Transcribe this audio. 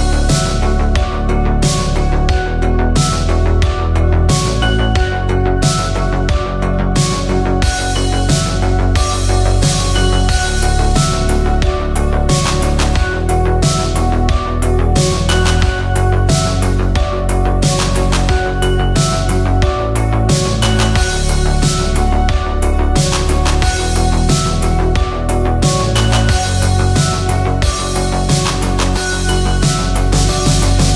(no speech)